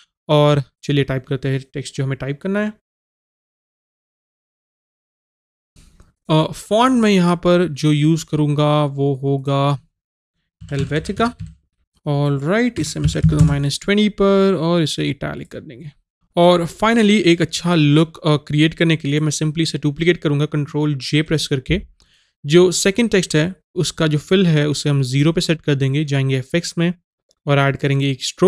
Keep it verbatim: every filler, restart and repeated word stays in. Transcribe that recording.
और चलिए टाइप करते हैं टेक्स्ट जो हमें टाइप करना है। फॉन्ट uh, में यहाँ पर जो यूज़ करूँगा वो होगा हेल्वेटिका। ऑल राइट, इससे मैं सेट करूँ माइनस ट्वेंटी पर और इसे इटैलिक कर देंगे। और फाइनली एक अच्छा लुक क्रिएट uh, करने के लिए मैं सिंपली इसे डुप्लीकेट करूँगा कंट्रोल जे प्रेस करके। जो सेकंड टेक्स्ट है उसका जो फिल है उसे हम जीरो पे सेट कर देंगे, जाएंगे एफेक्ट्स में और ऐड करेंगे एक स्ट्रोक।